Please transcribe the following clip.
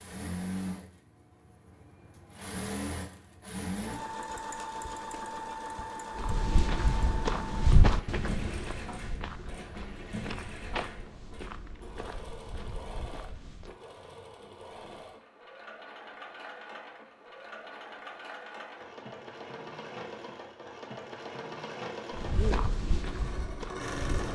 (no speech)